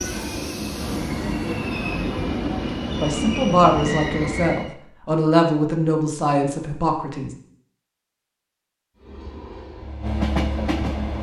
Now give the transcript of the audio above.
by simple barbers like yourself, on a level with the noble science of Hippocrates.